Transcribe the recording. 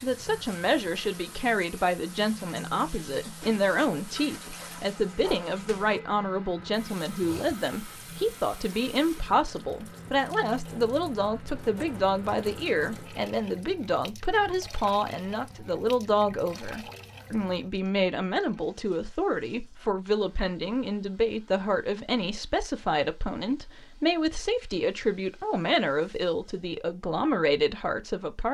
that such a measure should be carried by the gentlemen opposite, in their own teeth, at the bidding of the right honorable gentleman who led them, he thought to be impossible. But at last the little dog took the big dog by the ear, and then the big dog put out his paw and knocked the little dog over. Certainly be made amenable to authority, for vilipending in debate the heart of any specified opponent, may with safety attribute all manner of ill to the agglomerated hearts of a party.